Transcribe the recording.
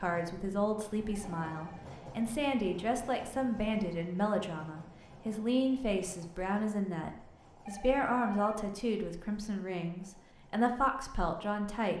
cards with his old sleepy smile, and Sandy dressed like some bandit in melodrama, his lean face as brown as a nut, his bare arms all tattooed with crimson rings, and the fox pelt drawn tight